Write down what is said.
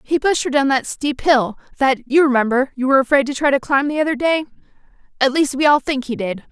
He pushed her down that steep hill that, you remember, you were afraid to try to climb the other day? At least we all think he did.